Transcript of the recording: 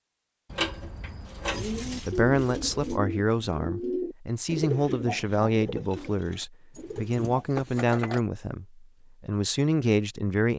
The Baron let slip our hero's arm, and seizing hold of the Chevalier de Boeffleurs, began walking up and down the room with him, and was soon engaged in very